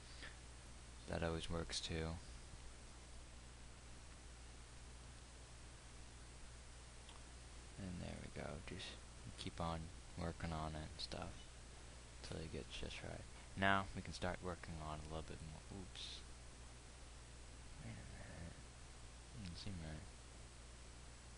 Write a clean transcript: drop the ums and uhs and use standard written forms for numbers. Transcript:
That always works too. And there we go. Just keep on working on it and stuff until it gets just right. Now we can start working on a little bit more. Oops. Wait a minute. Doesn't seem right.